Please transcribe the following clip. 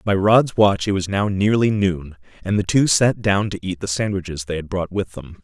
By Rod's watch it was now nearly noon, and the two sat down to eat the sandwiches they had brought with them.